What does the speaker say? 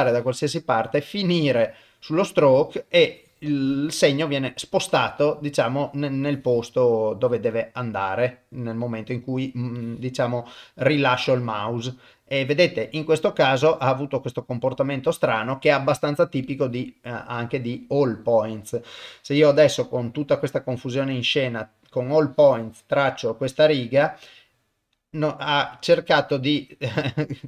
da qualsiasi parte, finire sullo stroke e il segno viene spostato, diciamo, nel posto dove deve andare nel momento in cui, diciamo, rilascio il mouse. E vedete, in questo caso ha avuto questo comportamento strano che è abbastanza tipico anche di all points. Se io adesso, con tutta questa confusione in scena, con all points traccio questa riga, ha cercato di